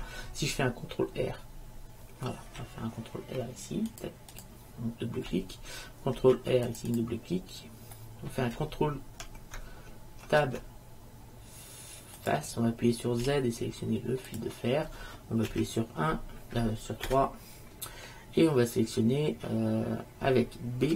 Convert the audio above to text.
Si je fais un CTRL R, voilà, on va faire un CTRL R ici, tac, double clic, CTRL R ici, double clic, on fait un CTRL Tab face, on va appuyer sur Z et sélectionner le fil de fer, on va appuyer sur 1, sur 3, et on va sélectionner avec B